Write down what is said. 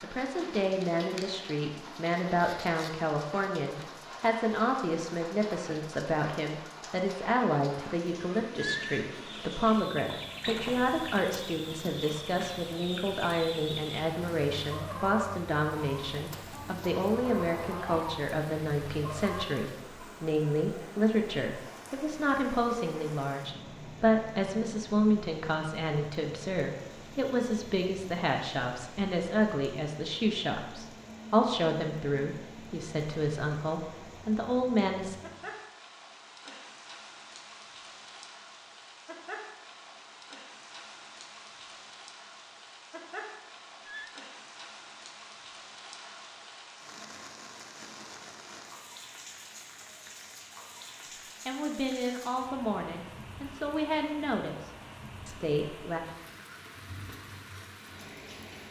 The present-day man in the street, man about town Californian has an obvious magnificence about him that is allied to the eucalyptus tree, the pomegranate. Patriotic art students have discussed with mingled irony and admiration Boston domination of the only American culture of the 19th century, namely literature. It was not imposingly large, but, as Mrs. Wilmington caused Annie to observe, it was as big as the hat shops and as ugly as the shoe shops. "I'll show them through," he said to his uncle, and the old man is "And we've been in all the morning, and so we hadn't noticed." State laughed.